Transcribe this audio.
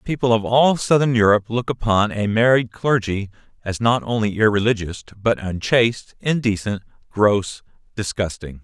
People of all southern Europe look upon a married clergy as not only irreligious, but unchaste, indecent, gross, disgusting.